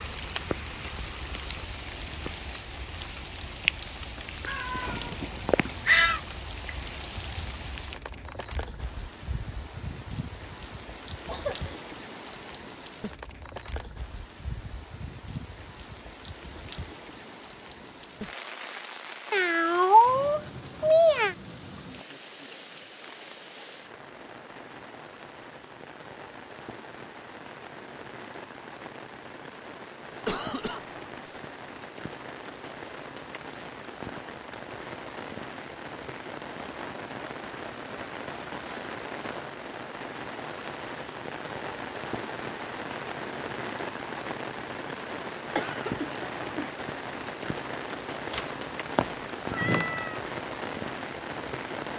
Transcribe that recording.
(no speech)